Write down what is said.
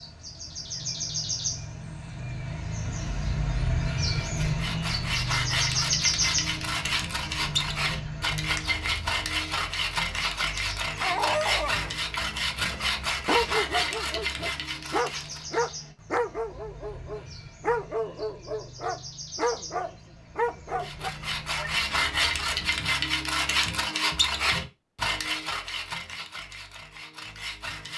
(no speech)